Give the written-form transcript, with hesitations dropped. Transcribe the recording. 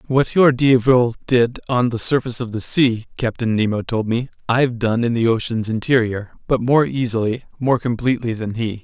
What your D'Ivril did on the surface of the sea, Captain Nemo told me, I've done in the ocean's interior, but more easily, more completely than he.